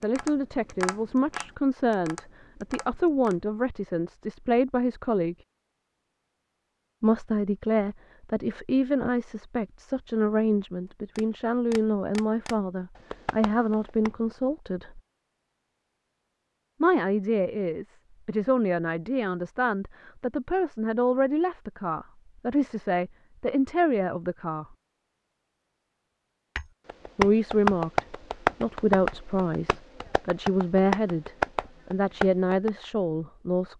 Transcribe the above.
The little detective was much concerned at the utter want of reticence displayed by his colleague. "Must I declare that if even I suspect such an arrangement between Chanlouineau and my father, I have not been consulted?" "My idea is—it is only an idea, understand—that the person had already left the car, that is to say, the interior of the car," Maurice remarked, not without surprise, that she was bareheaded, and that she had neither shawl nor